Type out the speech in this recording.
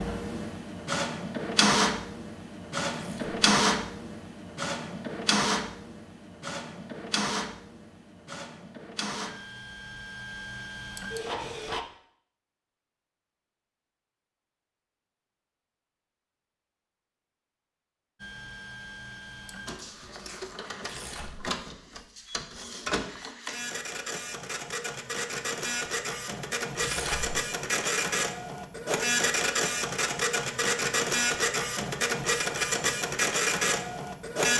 (no speech)